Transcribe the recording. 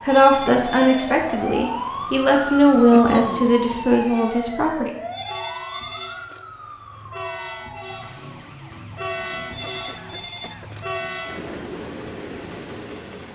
cut off thus unexpectedly, he left no will as to the disposal of his property.